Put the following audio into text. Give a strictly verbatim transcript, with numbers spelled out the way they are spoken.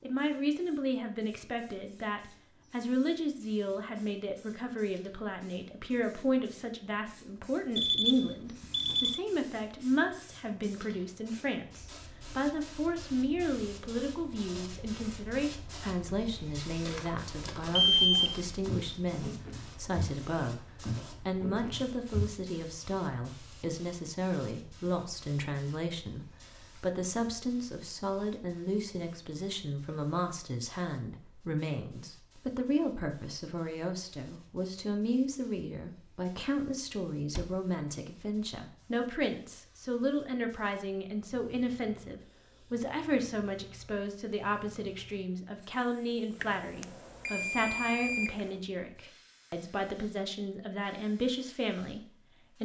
It might reasonably have been expected that, as religious zeal had made the recovery of the Palatinate appear a point of such vast importance in England, the same effect must have been produced in France, by the force merely of political views and consideration. Translation is mainly that of the biographies of distinguished men, cited above, and much of the felicity of style is necessarily lost in translation, but the substance of solid and lucid exposition from a master's hand remains. But the real purpose of Ariosto was to amuse the reader by countless stories of romantic adventure. No prince, so little enterprising and so inoffensive, was ever so much exposed to the opposite extremes of calumny and flattery, of satire and panegyric, by the possessions of that ambitious family,